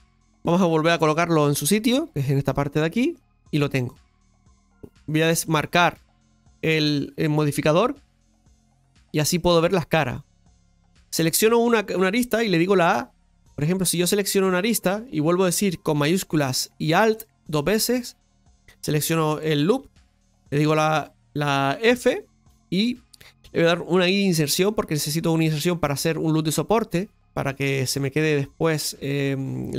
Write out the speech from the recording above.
Vamos a volver a colocarlo en su sitio, que es en esta parte de aquí, y lo tengo. Voy a desmarcar el modificador y así puedo ver las caras. Selecciono una arista y le digo la A. Por ejemplo, si yo selecciono una arista y vuelvo a decir con mayúsculas y Alt 2 veces, selecciono el loop, le digo la F y le voy a dar una I de inserción porque necesito una inserción para hacer un loop de soporte, para que se me quede después